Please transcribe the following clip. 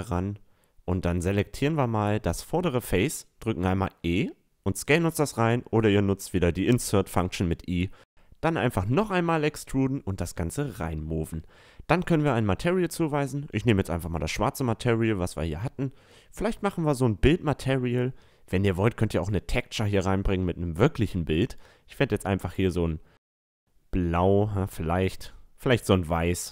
ran. Und dann selektieren wir mal das vordere Face, drücken einmal E und scalen uns das rein, oder ihr nutzt wieder die Insert-Function mit I. Dann einfach noch einmal extruden und das Ganze reinmoven. Dann können wir ein Material zuweisen. Ich nehme jetzt einfach mal das schwarze Material, was wir hier hatten. Vielleicht machen wir so ein Bildmaterial. Wenn ihr wollt, könnt ihr auch eine Texture hier reinbringen mit einem wirklichen Bild. Ich werde jetzt einfach hier so ein Blau, vielleicht so ein Weiß.